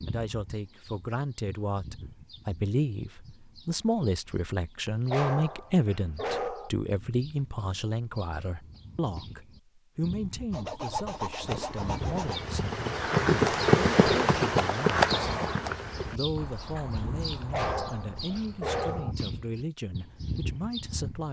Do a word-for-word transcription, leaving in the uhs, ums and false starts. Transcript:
and I shall take for granted what I believe the smallest reflection will make evident to every impartial inquirer. Locke, who maintained the selfish system of morals, though the former lay not under any restraint of religion which might supply